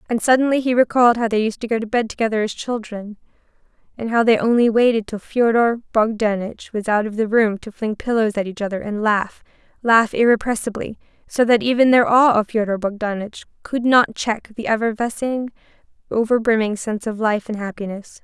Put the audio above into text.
And suddenly he recalled how they used to go to bed together as children, and how they only waited till Fyodor Bogdanich was out of the room to fling pillows at each other and laugh irrepressibly, so that even their awe of Fyodor Bogdanich could not check the ever-vesting, overbrimming sense of life and happiness.